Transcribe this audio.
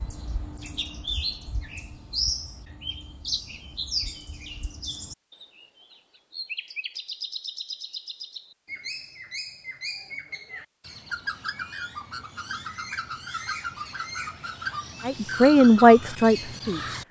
Bright gray and white striped feet.